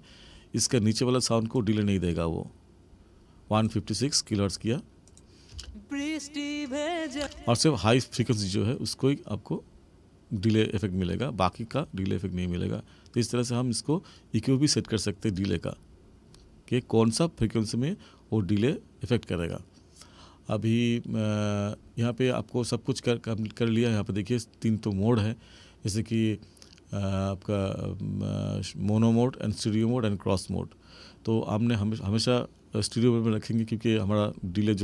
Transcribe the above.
इसका नीचे वाला साउंड को डिले नहीं देगा वो। 156 किलोहर्ट्ज़ किया और सिर्फ हाई फ्रीक्वेंसी जो है उसको ही आपको डिले इफेक्ट मिलेगा, बाकी का डिले इफेक्ट नहीं मिलेगा। तो इस तरह से हम इसको EQ भी सेट कर सकते हैं डिले का, कि कौन सा फ्रीक्वेंसी में वो डिले इफेक्ट करेगा। अभी यहाँ पे आपको सब कुछ कंप्लीट कर लिया। यहाँ पे देखिए 3 तो मोड है, जैसे कि आपका mono mode and stereo mode and cross mode. तो हमने हमेशा स्टीरियो मोड में रखेंगे क्योंकि हमारा डिले